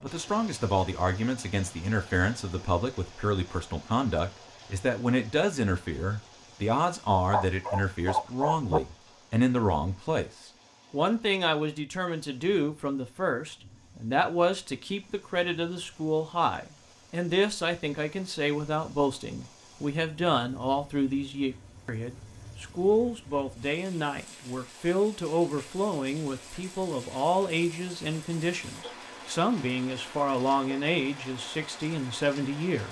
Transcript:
But the strongest of all the arguments against the interference of the public with purely personal conduct is that when it does interfere, the odds are that it interferes wrongly and in the wrong place. One thing I was determined to do from the first, and that was to keep the credit of the school high. And this, I think I can say without boasting, we have done all through these years. Schools, both day and night, were filled to overflowing with people of all ages and conditions, some being as far along in age as 60 and 70 years.